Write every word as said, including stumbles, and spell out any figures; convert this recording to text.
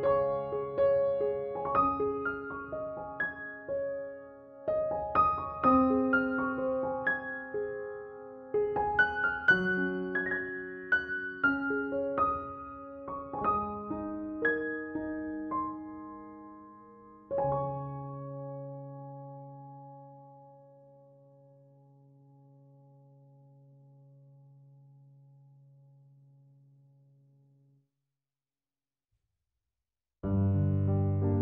(no speech)